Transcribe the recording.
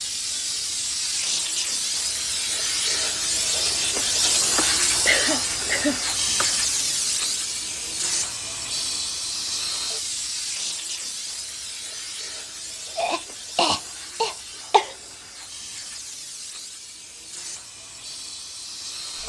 (no speech)